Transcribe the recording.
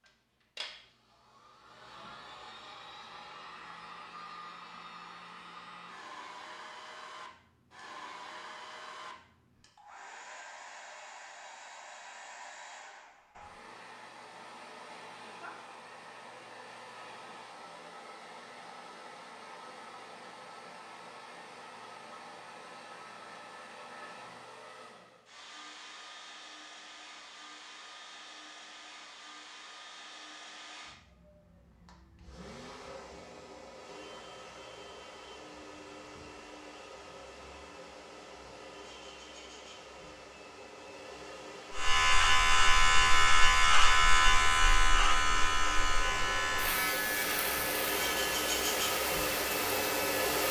(no speech)